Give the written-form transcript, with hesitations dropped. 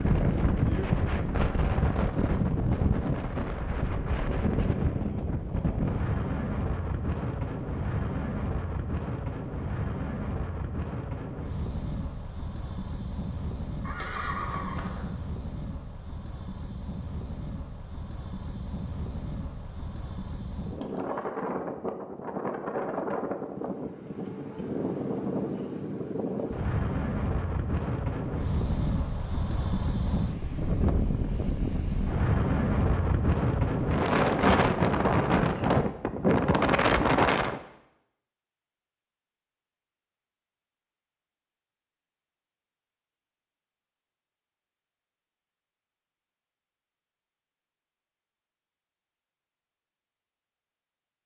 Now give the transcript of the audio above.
(no speech)